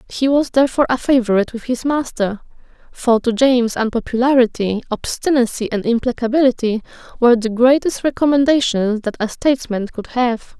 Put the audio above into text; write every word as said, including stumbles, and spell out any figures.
He was therefore a favorite with his master, for to James unpopularity, obstinacy and implacability were the greatest recommendations that a statesman could have.